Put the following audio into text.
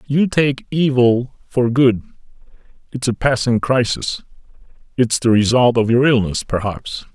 You take evil for good. It's a passing crisis. It's the result of your illness, perhaps.